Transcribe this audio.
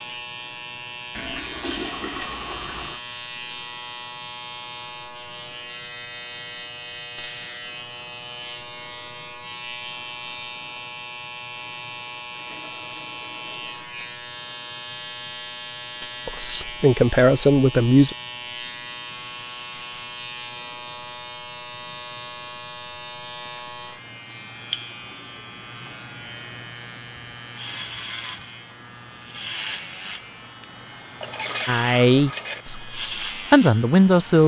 In comparison with the music. And then the windowsill